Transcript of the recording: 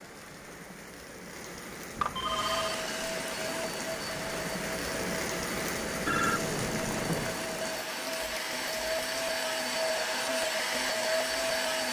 (no speech)